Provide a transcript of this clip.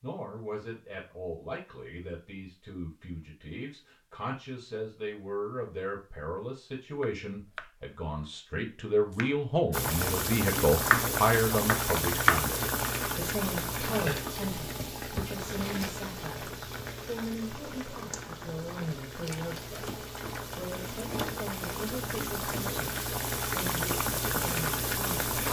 Nor was it at all likely that these two fugitives, conscious as they were of their perilous situation, had gone straight to their real home in a vehicle hired on the public highway. The same colored temple, which had seen in the sapphires, formed an important part of the alignment of the roadway, where it was every day that little people